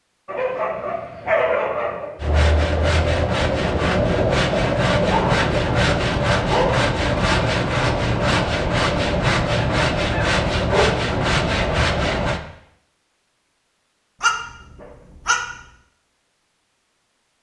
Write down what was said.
(no speech)